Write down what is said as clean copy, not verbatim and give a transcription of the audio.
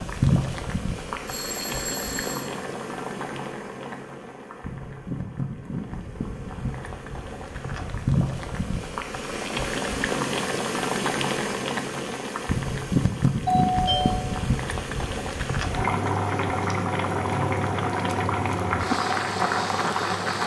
(no speech)